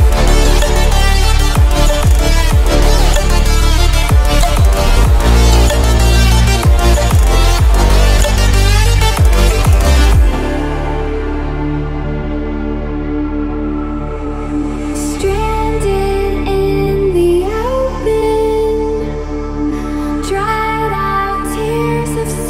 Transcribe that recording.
(no speech)